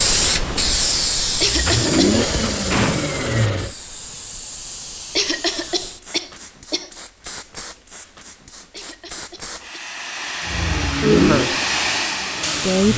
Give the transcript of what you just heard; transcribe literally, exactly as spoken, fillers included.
Stay